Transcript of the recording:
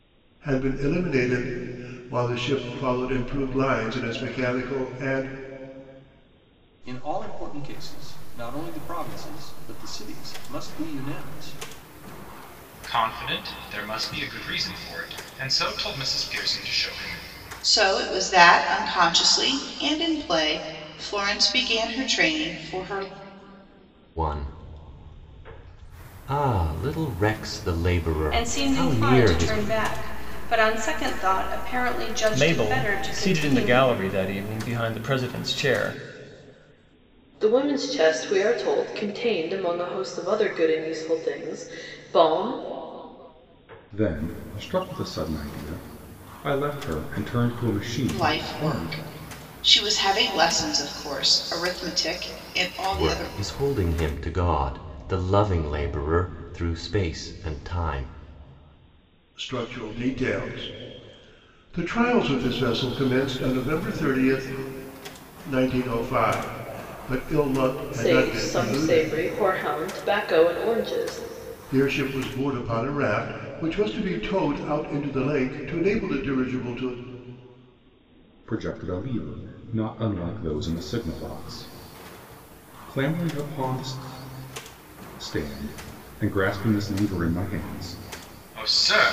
had been eliminated, while the ship followed improved lines in its mechanical and... In all important cases, not only the provinces, but the cities must be unanimous. Confident there must be a good reason for it, and so told Mrs. Pearson to show him. So it was that, unconsciously and in play, Florence began her training for her... 1. Ah, little Rex the laborer, and seemed inclined to turn back, but on second thought apparently judged Mabel, it better to seated in the gallery that evening behind the president's chair. The women's chest, we are told, contained, among a host of other good and useful things, balm. Then, struck with a sudden idea, I left her and turned to a machine. Life work. She was having lessons, of course, arithmetic, and all the other... is holding him to God, the loving laborer, through space and time. Structural details. The trials of this vessel commenced on November 30th, 1905, but ill luck had not been some savory, horehound, tobacco, and oranges. The airship was moored upon a raft, which was to be towed out into the lake to enable the dirigible to... projected a lever, not unlike those in the signal box. Clambering upon the stand and grasping this lever in my hands. Oh, sir!